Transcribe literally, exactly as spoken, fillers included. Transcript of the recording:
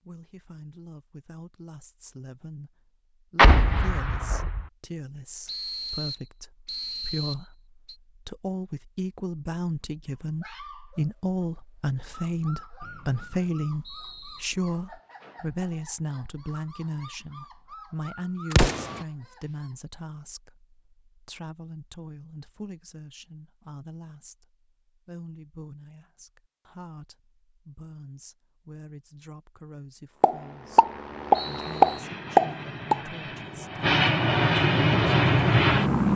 Will he find love without lust's leaven? Love fearless, tearless, perfect, pure, to all with equal bounty given, in all unfeigned, unfailing, sure. Rebellious now to blank inertion, my unused strength demands a task. Travel and toil and full exertion are the last, only boon I ask. Heart burns where its drop corrosive falls, and makes each night torture stand.